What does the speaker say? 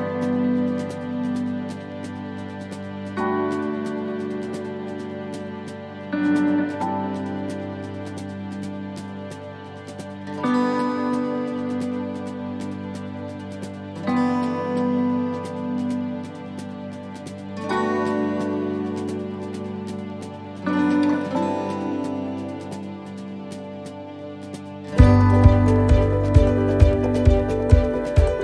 (no speech)